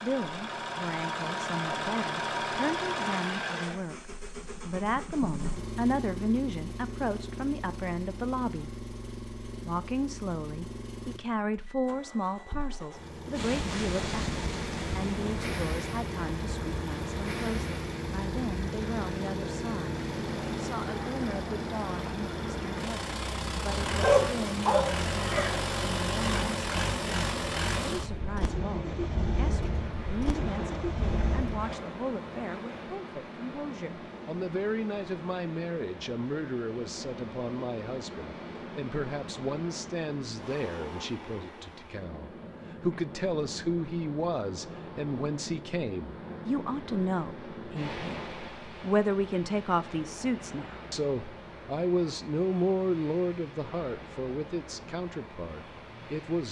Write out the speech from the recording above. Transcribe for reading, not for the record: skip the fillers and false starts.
Billy, her ankle somewhat better, turned to examine other work. But at the moment, another Venusian approached from the upper end of the lobby. Walking slowly, he carried 4 small parcels with a great deal of effort, and the explorers had time to scrutinize them closely. By then, they were on the other side. He saw a glimmer of the dawn in the eastern heaven, but it was still more than he was surprised at all. Esther leaned against the pillar and watched the whole affair with perfect composure. On the very night of my marriage, a murderer was set upon my husband, and perhaps one stands there, and she pointed to Tikal, who could tell us who he was and whence he came. You ought to know, whether we can take off these suits now. So, I was no more Lord of the Heart, for with its counterpart, it was